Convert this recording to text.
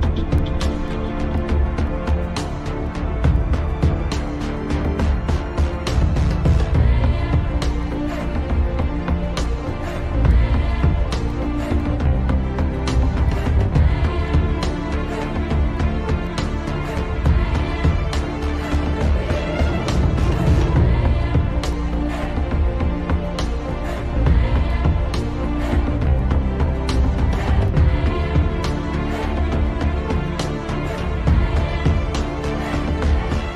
(no speech)